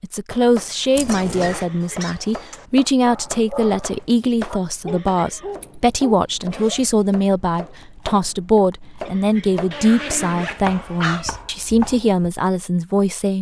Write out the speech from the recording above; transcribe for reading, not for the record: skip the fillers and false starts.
"It's a close shave, my dear," said Miss Matty, reaching out to take the letter eagerly tossed to the bars. Betty watched until she saw the mailbag tossed aboard, and then gave a deep sigh of thankfulness. She seemed to hear Miss Allison's voice saying,